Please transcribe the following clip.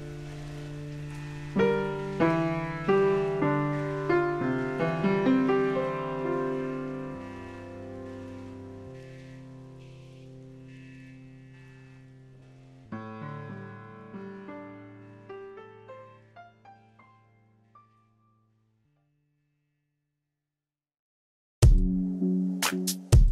(no speech)